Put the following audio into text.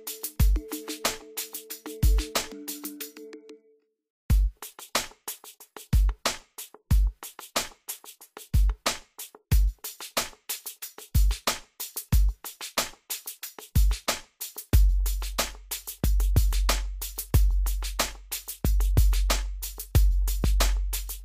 (no speech)